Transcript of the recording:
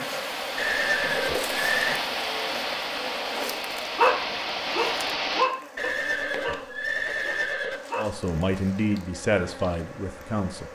Also might indeed be satisfied with the counsel.